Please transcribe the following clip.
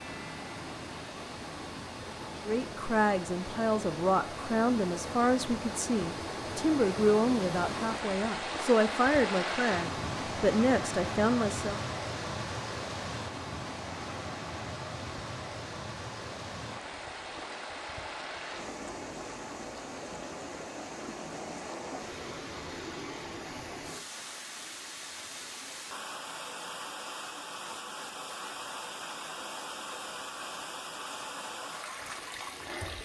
Great crags and piles of rock crowned them as far as we could see. Timber grew only about halfway up, so I fired my crag, but next I found myself